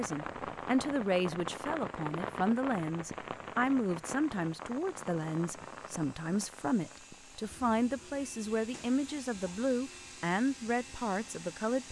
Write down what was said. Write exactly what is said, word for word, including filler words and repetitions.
and to the rays which fell upon it from the lens, I moved sometimes towards the lens, sometimes from it, to find the places where the images of the blue and red parts of the colored